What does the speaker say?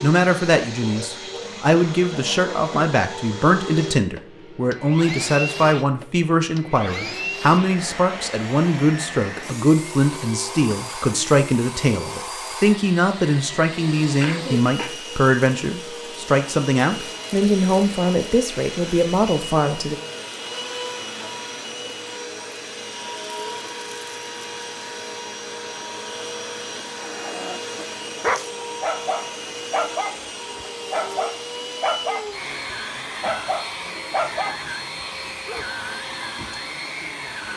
No matter for that, Eugenius. I would give the shirt off my back to be burnt into tinder, were it only to satisfy one feverish inquirer how many sparks at one good stroke a good flint and steel could strike into the tail of it. Think ye not that in striking these in he might, peradventure, strike something out? Linden Home Farm at this rate will be a model farm to the...